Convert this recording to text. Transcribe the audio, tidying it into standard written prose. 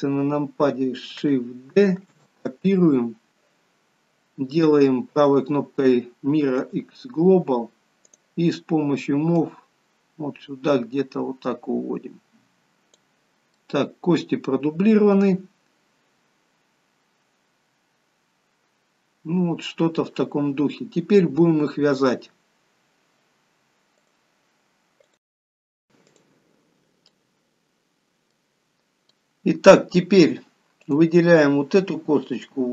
на нампаде Shift-D, копируем, делаем правой кнопкой мира X Global и с помощью Move вот сюда где-то вот так уводим. Так, кости продублированы. Ну вот что-то в таком духе. Теперь будем их вязать. Итак, теперь выделяем вот эту косточку.